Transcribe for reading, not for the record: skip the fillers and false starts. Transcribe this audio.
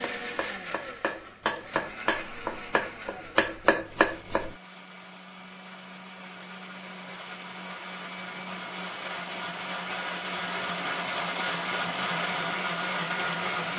(no speech)